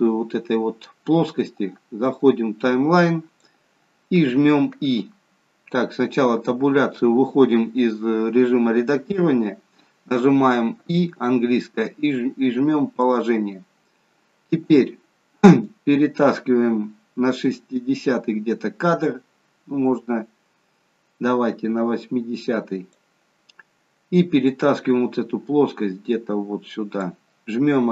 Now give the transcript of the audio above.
вот этой вот плоскости заходим в таймлайн и жмем И. Так, сначала табуляцию, выходим из режима редактирования, нажимаем И, английское, и жмем положение. Теперь перетаскиваем на 60-й где-то кадр, можно, давайте на 80-й. И перетаскиваем вот эту плоскость где-то вот сюда. Жмем